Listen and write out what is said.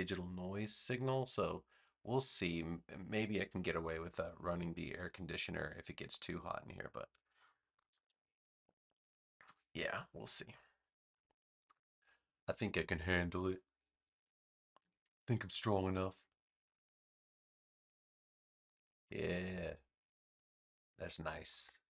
digital noise signal. So we'll see. Maybe I can get away with running the air conditioner if it gets too hot in here, but yeah, we'll see. I think I can handle it. I think I'm strong enough. Yeah, that's nice.